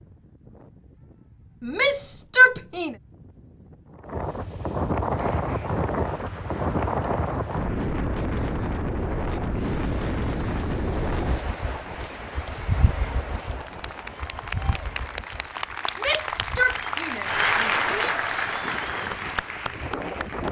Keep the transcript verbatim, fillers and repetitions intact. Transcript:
Mister Penis. Mister Penis.